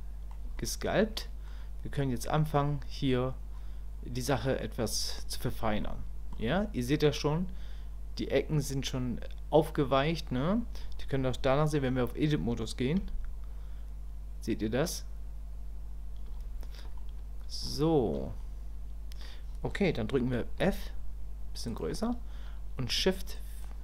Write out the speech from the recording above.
gesculpt. Wir können jetzt anfangen, hier die Sache etwas zu verfeinern. Ja, ihr seht ja schon, die Ecken sind schon aufgeweicht, ne? Die können auch danach sehen, wenn wir auf Edit-Modus gehen. Seht ihr das? So. Okay, dann drücken wir F, bisschen größer, und Shift